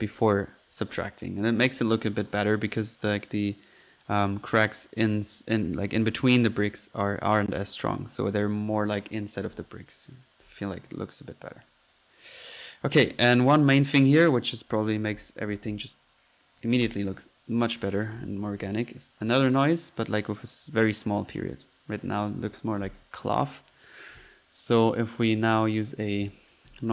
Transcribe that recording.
before subtracting, and it makes it look a bit better because like the cracks in between the bricks aren't as strong, so they're more like inside of the bricks. I feel like it looks a bit better. Okay, and one main thing here, which is probably makes everything just immediately looks much better and more organic, is another noise, but like with a very small period. Right now it looks more like cloth. So if we now use a